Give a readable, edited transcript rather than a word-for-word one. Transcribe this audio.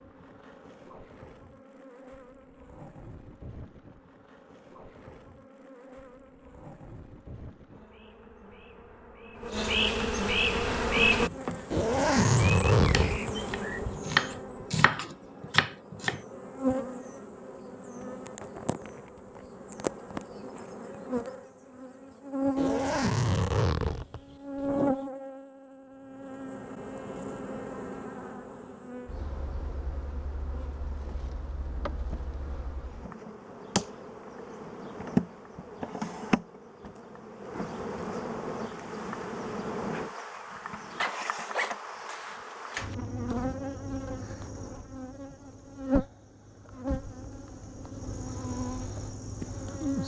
(no speech)